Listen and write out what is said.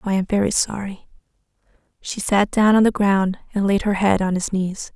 I am very sorry." She sat down on the ground and laid her head on his knees.